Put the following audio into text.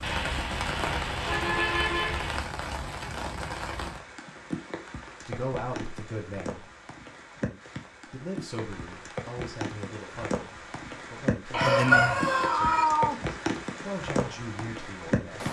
To go out with the good man. He lived soberly, always having a little fun. John drew near to the old man.